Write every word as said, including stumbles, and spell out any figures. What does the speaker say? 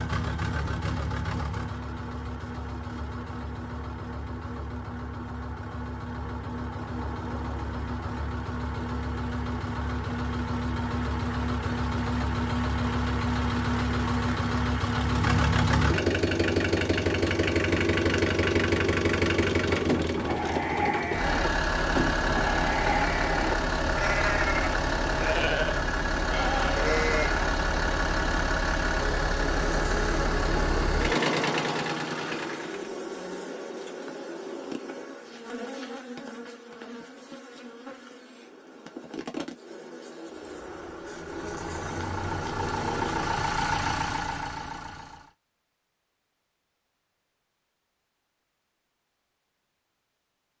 (no speech)